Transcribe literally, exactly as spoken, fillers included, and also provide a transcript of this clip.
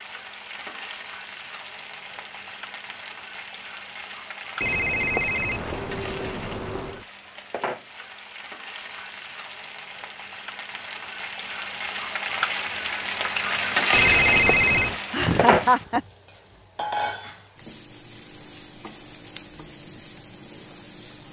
(no speech)